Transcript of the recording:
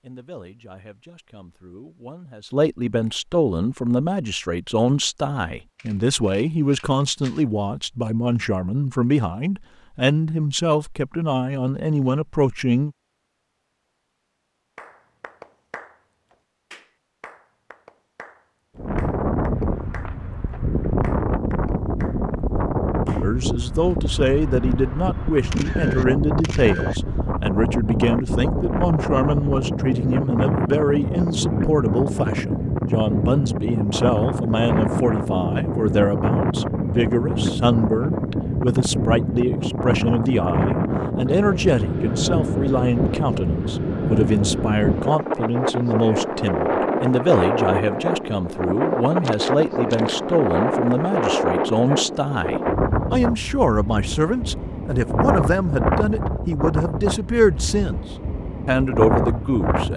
In the village I have just come through, one has lately been stolen from the magistrate's own sty. In this way he was constantly watched by Moncharmin from behind, and himself kept an eye on anyone approaching. As though to say that he did not wish to enter into details, and Richard began to think that Moncharmin was treating him in a very insupportable fashion. John Bunsby himself, a man of 45 or thereabouts, vigorous, sunburnt, with a sprightly expression of the eye, and energetic and self-reliant countenance, would have inspired confidence in the most timid. In the village I have just come through, one has lately been stolen from the magistrate's own sty. I am sure of my servants, and if one of them had done it, he would have disappeared since. Handed over the goose